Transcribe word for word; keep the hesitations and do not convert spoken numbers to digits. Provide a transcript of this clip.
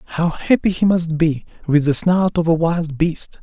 How happy he must be, with the snout of a wild beast!